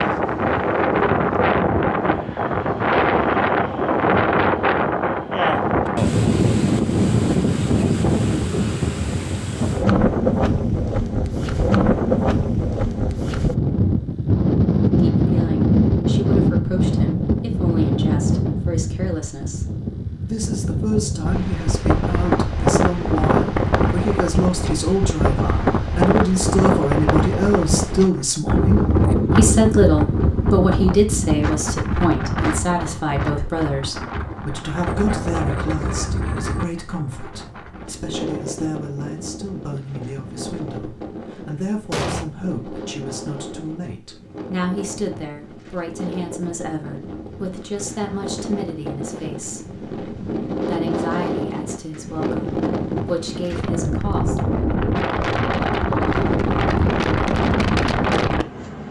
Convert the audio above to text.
This is the first time he has been out this long while, for he has lost his old driver and wouldn't stir for anybody else till this morning. He said little, but what he did say was to the point and satisfied both brothers. But to have got there at last was a great comfort, especially as there were lights still burning in the office window, and therefore some hope that she was not too late. Now he stood there, bright and handsome as ever, with just that much timidity in his face. That anxiety adds to his welcome, which gave his cost.